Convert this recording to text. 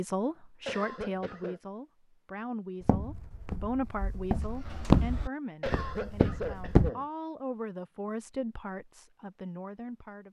weasel, short-tailed weasel, brown weasel, Bonaparte weasel, and vermin, and is found all over the forested parts of the northern part of